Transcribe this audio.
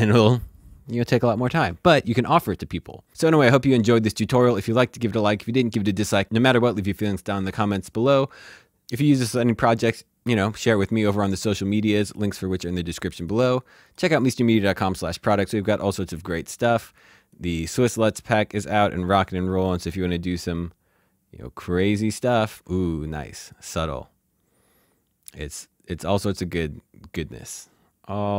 and it'll take a lot more time, but you can offer it to people. So anyway, I hope you enjoyed this tutorial. If you liked it, give it a like. If you didn't, give it a dislike. No matter what, leave your feelings down in the comments below. If you use this on any projects, share it with me over on the social medias, links for which are in the description below. Check out MeisterMedia.com/products. We've got all sorts of great stuff. The Swiss Let's pack is out and rocking and rolling. So if you want to do some, crazy stuff, ooh, nice, subtle. It's all sorts of goodness.